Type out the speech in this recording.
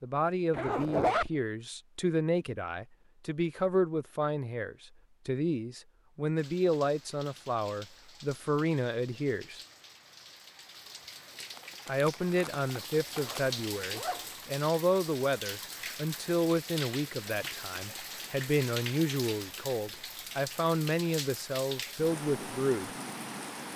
The body of the bee appears, to the naked eye, to be covered with fine hairs. To these, when the bee alights on a flower, the farina adheres. I opened it on the 5th of February, and although the weather, until within a week of that time, had been unusually cold, I found many of the cells filled with brood.